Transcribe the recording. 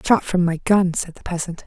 "Shot from my gun," said the peasant.